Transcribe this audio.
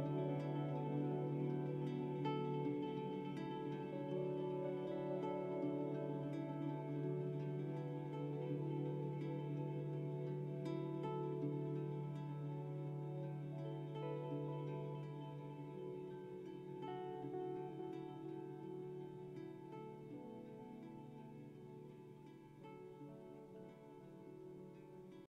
(no speech)